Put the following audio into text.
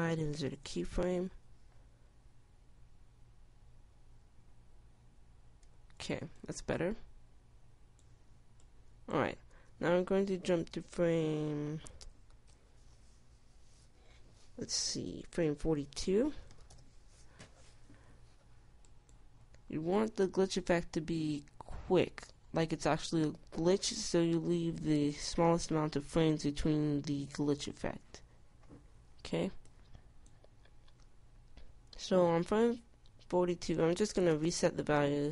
insert a keyframe. Okay, that's better. Alright, now I'm going to jump to frame, let's see, frame 42. You want the glitch effect to be quick, like it's actually a glitch, so you leave the smallest amount of frames between the glitch effect. Okay? So on frame 42, I'm just going to reset the values